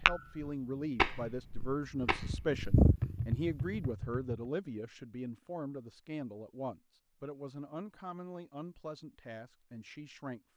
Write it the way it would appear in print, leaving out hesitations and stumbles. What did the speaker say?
help feeling relieved by this diversion of suspicion, and he agreed with her that Olivia should be informed of the scandal at once. But it was an uncommonly unpleasant task, and she shrank